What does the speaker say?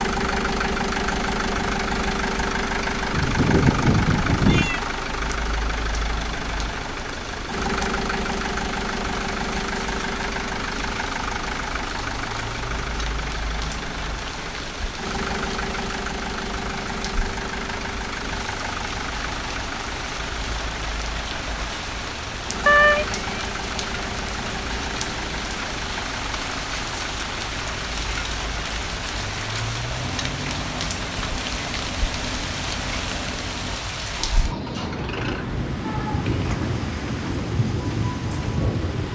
(no speech)